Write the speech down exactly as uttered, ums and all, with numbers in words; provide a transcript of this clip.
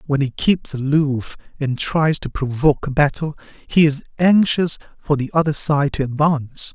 When he keeps aloof and tries to provoke a battle, he is anxious for the other side to advance.